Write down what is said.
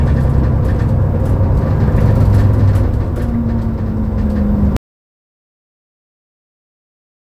(no speech)